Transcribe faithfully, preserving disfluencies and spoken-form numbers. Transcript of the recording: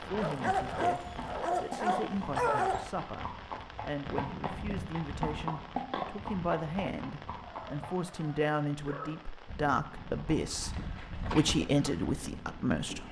for him to stay, succeeded in conquering for supper, and when he refused the invitation, took him by the hand and forced him down into a deep, dark abyss, which he entered with the utmost